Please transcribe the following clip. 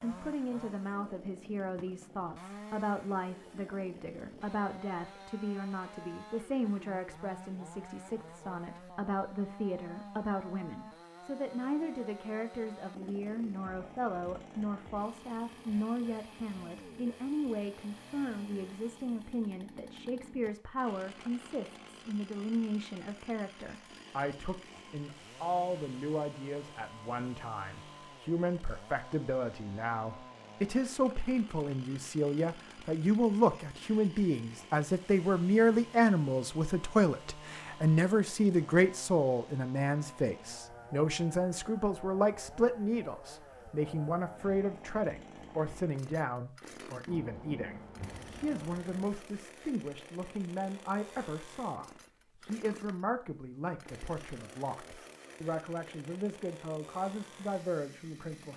and putting into the mouth of his hero these thoughts about life, the gravedigger, about death, to be or not to be, the same which are expressed in his 66th sonnet, about the theatre, about women. So that neither do the characters of Lear, nor Othello, nor Falstaff, nor yet Hamlet, in any way confirm the existing opinion that Shakespeare's power consists in the delineation of character. I took in all the new ideas at one time. Human perfectibility now. It is so painful in you, Celia, that you will look at human beings as if they were merely animals with a toilet, and never see the great soul in a man's face. Notions and scruples were like split needles, making one afraid of treading, or sitting down, or even eating. He is one of the most distinguished-looking men I ever saw. He is remarkably like the portrait of Locke. The recollections of this good fellow cause us to diverge from the principal